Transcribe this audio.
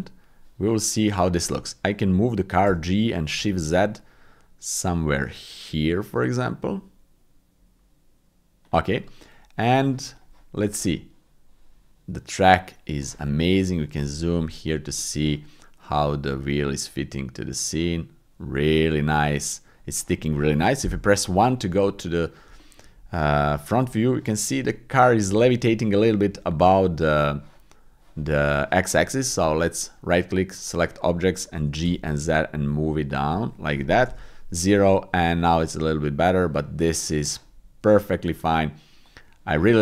we'll see how this looks. I can move the car G and Shift Z somewhere here, for example. Okay, and let's see. The track is amazing. We can zoom here to see how the wheel is fitting to the scene. Really nice. It's sticking really nice. If you press 1 to go to the front view, you can see the car is levitating a little bit above the x-axis. So let's right click, select objects and G and Z and move it down like that. 0, and now it's a little bit better, but this is perfectly fine. I really